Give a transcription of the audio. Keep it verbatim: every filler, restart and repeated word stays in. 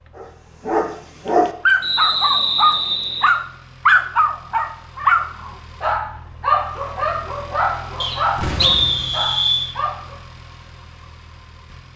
(no speech)